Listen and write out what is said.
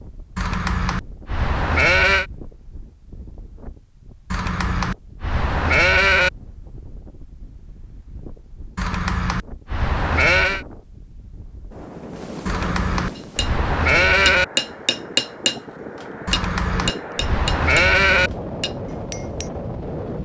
(no speech)